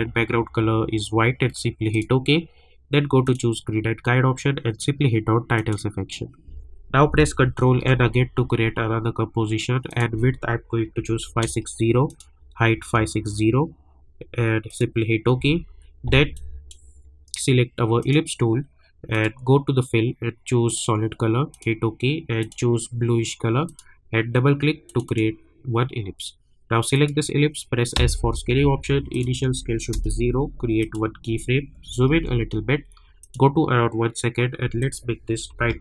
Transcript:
background color is white and simply hit OK. Then go to choose grid and guide option and simply hit on title selection. Now press Ctrl N again to create another composition, and width I'm going to choose 560, height 560, and simply hit OK. Then select our ellipse tool and go to the fill and choose solid color, hit OK and choose bluish color and double click to create one ellipse. Now select this ellipse, press S for scaling option, initial scale should be 0, create one keyframe, zoom in a little bit, go to around 1 second and let's make this 9